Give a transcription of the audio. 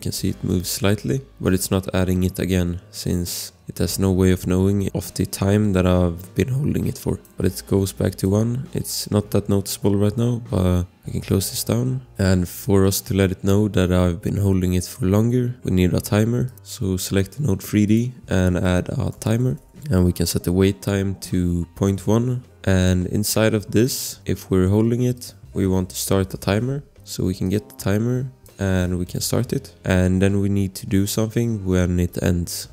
You can see it moves slightly, but it's not adding it again since it has no way of knowing of the time that I've been holding it for. But it goes back to 1. It's not that noticeable right now, but I can close this down. And for us to let it know that I've been holding it for longer, we need a timer. So select the node 3D and add a timer. And we can set the wait time to 0.1. And inside of this, if we're holding it, we want to start the timer. So we can get the timer and we can start it, and then we need to do something when it ends.